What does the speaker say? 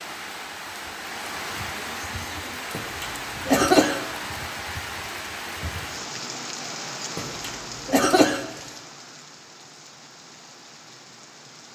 (no speech)